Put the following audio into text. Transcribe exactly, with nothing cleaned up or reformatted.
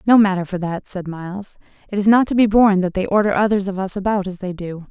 "No matter for that," said Myles. "It is not to be borne that they order others of us about as they do.